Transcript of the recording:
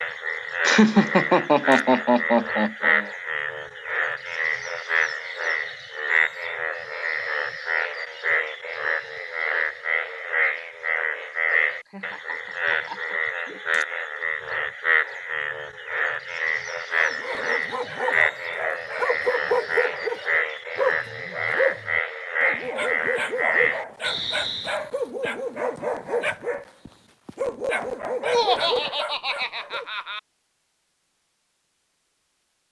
(no speech)